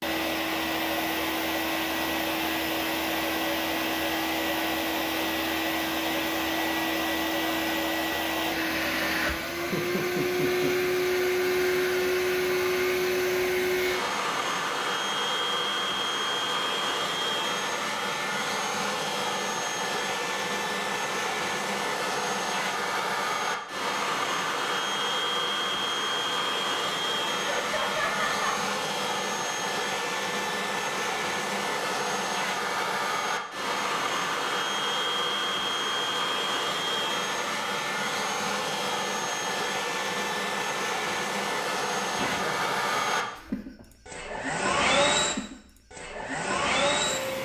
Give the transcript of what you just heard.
(no speech)